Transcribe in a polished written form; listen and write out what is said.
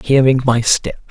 hearing my step.